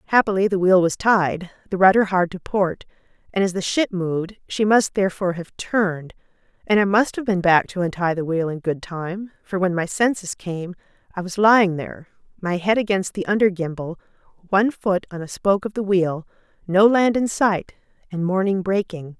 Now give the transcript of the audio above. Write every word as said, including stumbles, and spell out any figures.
Happily, the wheel was tied, the rudder hard to port, and as the ship moved, she must therefore have turned, and I must have been back to untie the wheel in good time, for when my senses came, I was lying there, my head against the under gimbal, one foot on a spoke of the wheel, no land in sight, and morning breaking.